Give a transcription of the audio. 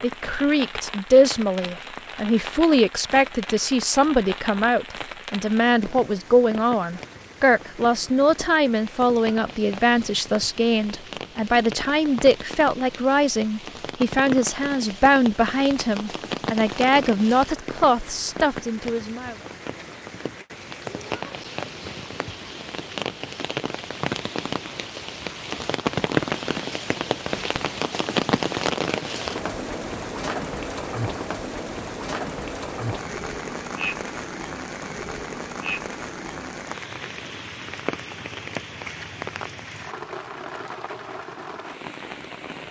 It creaked dismally, and he fully expected to see somebody come out and demand what was going on. Gurk lost no time in following up the advantage thus gained, and by the time Dick felt like rising, he found his hands bound behind him and a gag of knotted cloth stuffed into his mouth.